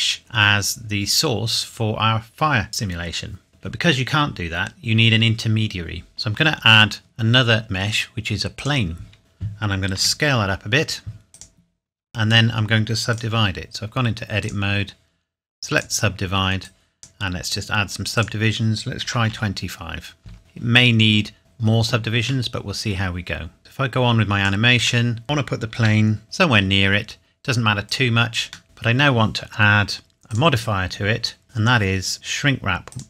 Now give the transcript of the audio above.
as the source for our fire simulation. But because you can't do that, you need an intermediary. So I'm going to add another mesh, which is a plane, and I'm going to scale that up a bit, and then I'm going to subdivide it. So I've gone into edit mode, select subdivide, and let's just add some subdivisions. Let's try 25. It may need more subdivisions, but we'll see how we go. If I go on with my animation, I want to put the plane somewhere near it. Doesn't matter too much, but I now want to add a modifier to it, and that is shrink wrap